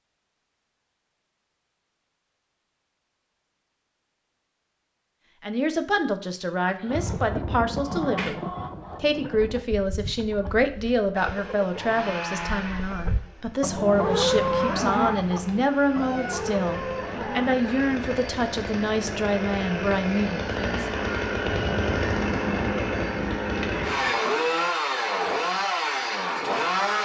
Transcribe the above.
And here's a bundle just arrived, miss, by the parcels delivery." Katy grew to feel as if she knew a great deal about her fellow travelers as time went on. "But this horrible ship keeps on and is never a moment still, and I yearn for the touch of the nice dry land where I needn't freeze."